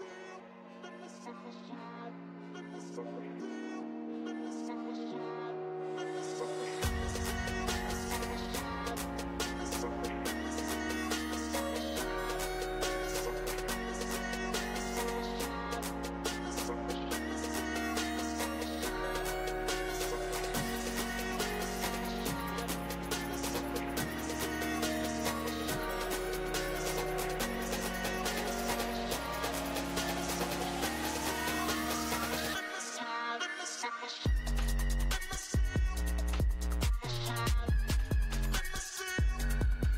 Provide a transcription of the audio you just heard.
(no speech)